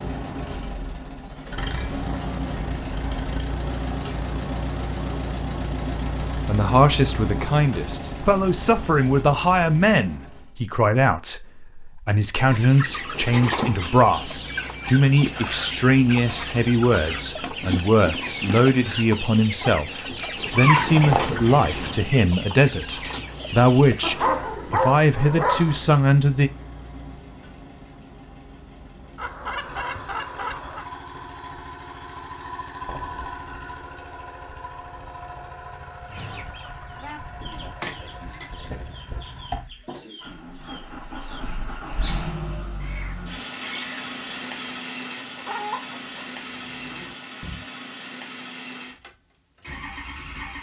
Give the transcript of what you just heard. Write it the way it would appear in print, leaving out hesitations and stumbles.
And the harshest with the kindest, "Fellow suffering with the higher men," he cried out, and his countenance changed into brass. Too many extraneous heavy words and worths loaded he upon himself. Then seemeth life to him a desert, thou which, if I have hitherto sung unto thee,